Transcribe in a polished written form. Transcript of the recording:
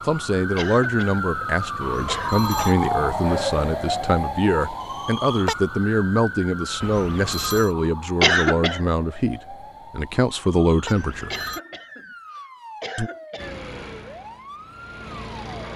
Some say that a larger number of asteroids come between the Earth and the Sun at this time of year, and others that the mere melting of the snow necessarily absorbs a large amount of heat and accounts for the low temperature.